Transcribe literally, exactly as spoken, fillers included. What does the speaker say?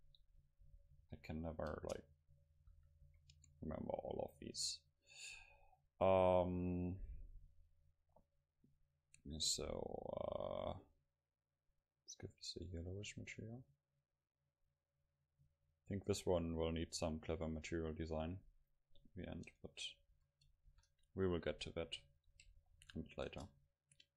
I can never like remember all of these. Um, so uh, let's give this a yellowish material. I think this one will need some clever material design at the end, but we will get to that a bit later.